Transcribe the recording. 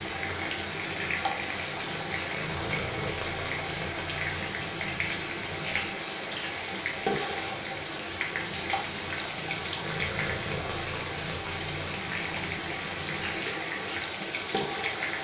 (no speech)